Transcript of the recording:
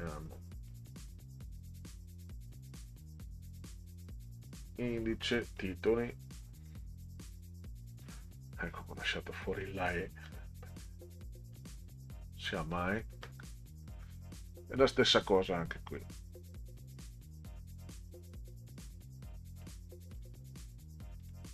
Indice, titoli. Ecco, ho lasciato fuori il like. Sia mai. È la stessa cosa anche qui.